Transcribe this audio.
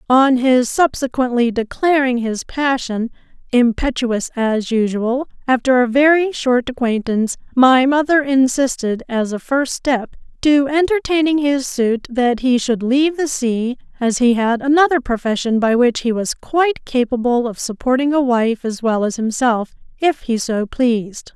On his subsequently declaring his passion, impetuous as usual, after a very short acquaintance, my mother insisted, as a first step, to entertaining his suit that he should leave the sea, as he had another profession by which he was quite capable of supporting a wife as well as himself, if he so pleased.